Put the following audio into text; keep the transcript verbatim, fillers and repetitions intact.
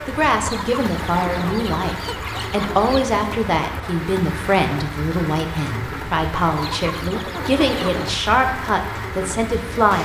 The grass had given the fire new life, and always after that he'd been the friend of the little white hen, cried Polly cheerfully, giving it a sharp cut that sent it flying